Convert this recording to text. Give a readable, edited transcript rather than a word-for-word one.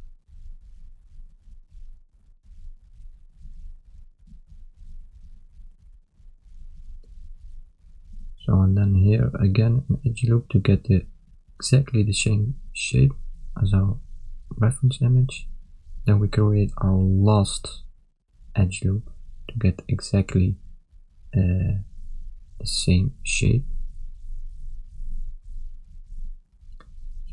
So, and then here again an edge loop to get exactly the same shape as our reference image. Then we create our last edge loop to get exactly the same shape.